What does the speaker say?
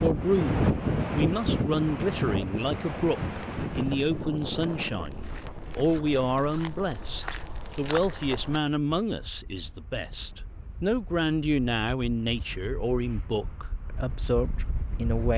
or broom. We must run glittering like a brook in the open sunshine, or we are unblessed. The wealthiest man among us is the best. No grandeur now in nature or in book, absorbed in a way